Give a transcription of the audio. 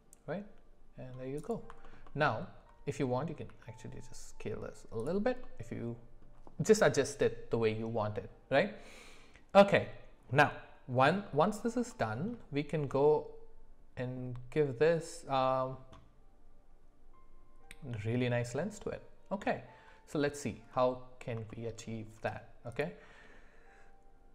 right? And there you go. Now, if you want, you can actually just scale this a little bit if you just adjust it the way you want it, right? Okay, now once this is done, we can go and give this really nice lens to it. Okay, so let's see how can we achieve that. Okay,